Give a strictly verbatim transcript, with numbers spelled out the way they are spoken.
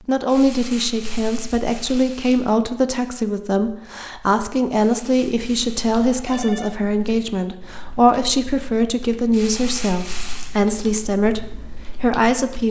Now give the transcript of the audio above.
Not only did he shake hands, but actually came out to the taxi with them, asking Annesley if he should tell his cousins of her engagement, or if she preferred to give the news herself. Annesley stammered, her eyes appealing.